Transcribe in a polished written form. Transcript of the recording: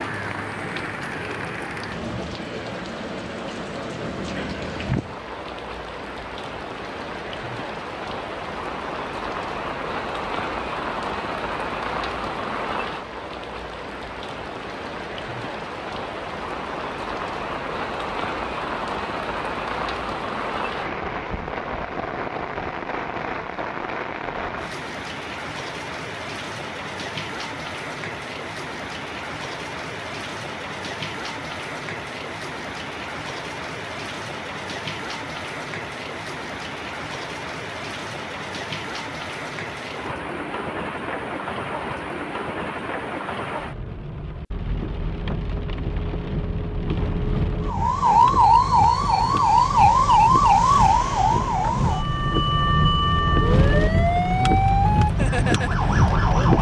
(no speech)